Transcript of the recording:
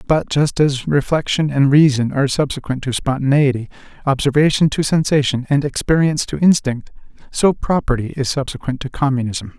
But just as reflection and reason are subsequent to spontaneity, observation to sensation, and experience to instinct, so property is subsequent to communism.